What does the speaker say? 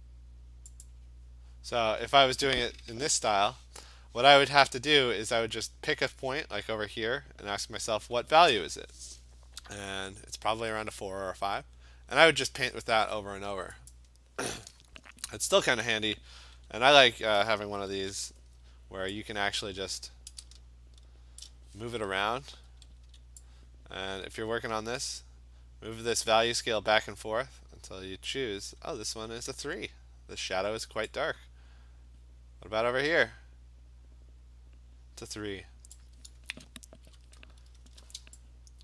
So if I was doing it in this style, what I would have to do is I would just pick a point like over here and ask myself, what value is it? And it's probably around a 4 or a 5. And I would just paint with that over and over. It's still kind of handy. And I like having one of these where you can actually just move it around. And if you're working on this, move this value scale back and forth until you choose, oh, this one is a 3. The shadow is quite dark. What about over here? It's a 3.